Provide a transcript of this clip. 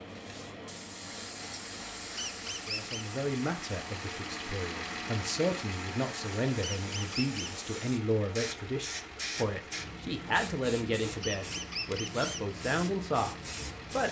He was on the very matter of the Fixed Period, and certainly would not surrender him in obedience to any law of expedition. For she had to let him get into bed, with his left foot sound and soft. But